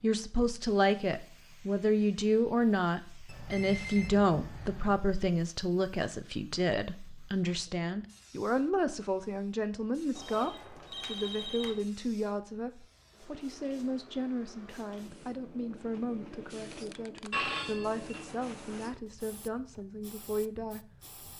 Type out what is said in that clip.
You're supposed to like it, whether you do or not, and if you don't, the proper thing is to look as if you did. Understand? You are unmerciful to young gentlemen, Miss Garth, said the vicar within 2 yards of her. What you say is most generous and kind. I don't mean for a moment to correct your judgment. The life itself, and that is to have done something before you die.